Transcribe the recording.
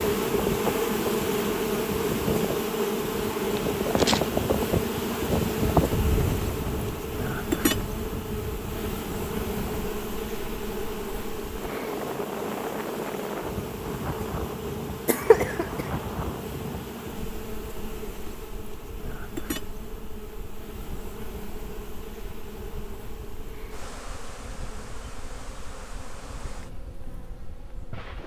(no speech)